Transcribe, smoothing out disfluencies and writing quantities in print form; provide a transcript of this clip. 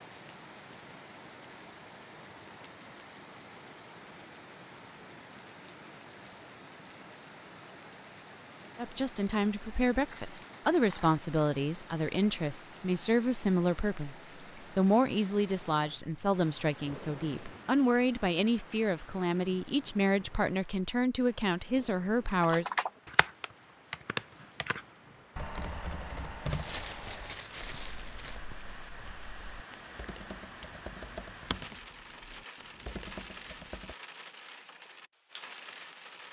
Up just in time to prepare breakfast. Other responsibilities, other interests, may serve a similar purpose, though more easily dislodged and seldom striking so deep. Unworried by any fear of calamity, each marriage partner can turn to account his or her powers